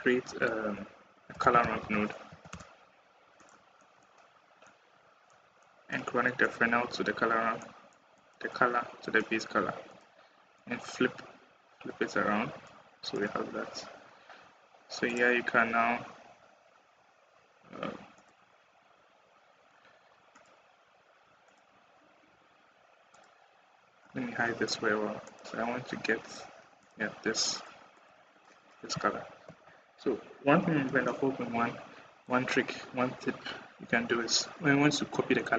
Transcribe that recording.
create a color map node and connect the fennel to the color map, the color to the base color, and flip it around so we have that. So here you can now let me hide this very well. So I want to get this color. So one thing in Blender 4.1, one trick, one tip you can do is when you want to copy the color